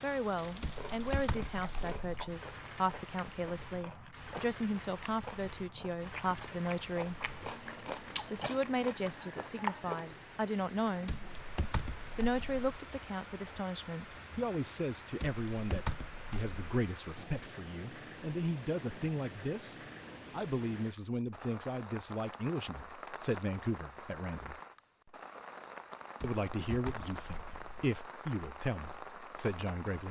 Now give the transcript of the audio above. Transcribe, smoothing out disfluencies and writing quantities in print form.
Very well. And where is this house that I purchased? Asked the Count carelessly, addressing himself half to Bertuccio, half to the notary. The steward made a gesture that signified, I do not know. The notary looked at the Count with astonishment. He always says to everyone that he has the greatest respect for you, and then he does a thing like this? I believe Mrs. Wyndham thinks I dislike Englishmen, said Vancouver at random. I would like to hear what you think, if you will tell me, said John gravely.